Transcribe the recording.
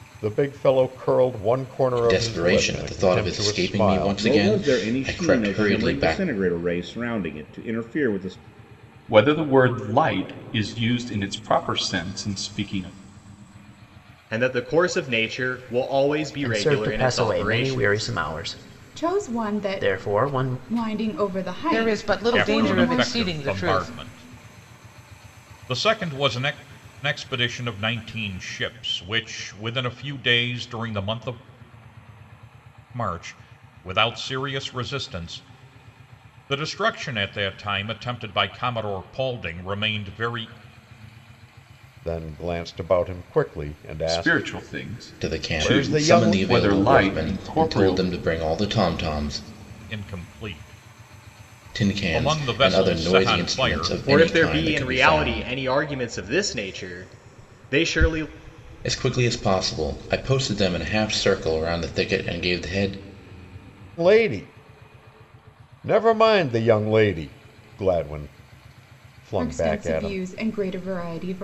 The big fellow curled one corner of desperation at the thought of his escaping me once again. Was there any sheen of shimmering disintegrator rays surrounding it to interfere with this? Whether the word light is used in its proper sense in speaking of, and that the course of nature will always be regular in its operations. Many wearisome hours. Chose one that, therefore, one winding over the height. There is but little danger of exceeding the truth. The second was an expedition of 19 ships, which, within a few days during the month of March, without serious resistance, the destruction at that time attempted by Commodore Paulding remained very... Then glanced about him quickly and asked, spiritual things to the cannon, summoned the available workmen, and told them to bring all the tom-toms, incomplete, tin cans, and other noisy instruments of any kind. Or if there be in reality any arguments of this nature, they surely... As quickly as possible, I posted them in a half circle around the thicket and gave the head... Lady! Never mind the young lady, Gladwin flung back at him. Extensive views and greater variety of